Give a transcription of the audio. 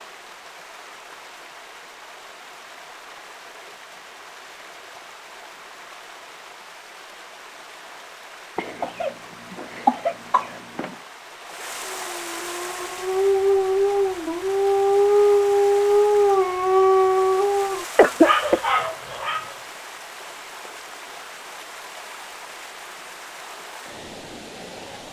(no speech)